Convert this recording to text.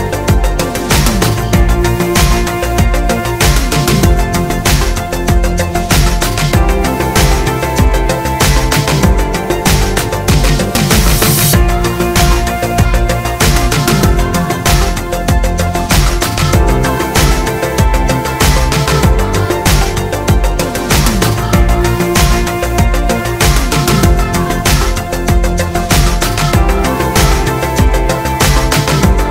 (no speech)